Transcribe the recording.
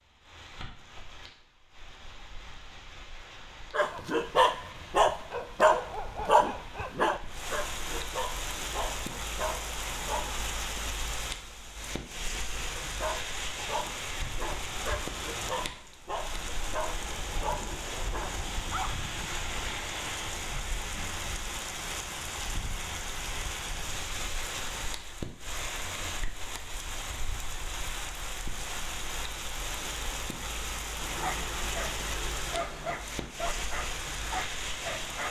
(no speech)